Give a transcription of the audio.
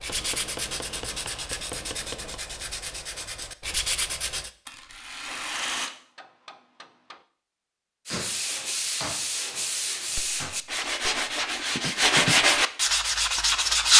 (no speech)